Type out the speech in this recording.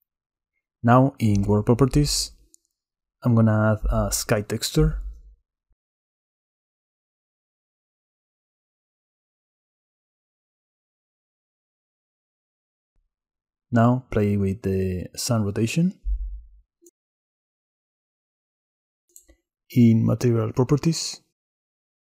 Now in World Properties, I'm gonna add a sky texture. Now play with the sun rotation. In Material Properties,